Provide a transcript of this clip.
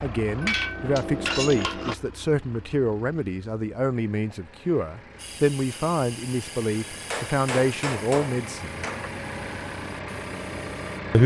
Again, if our fixed belief is that certain material remedies are the only means of cure, then we find in this belief the foundation of all medicine.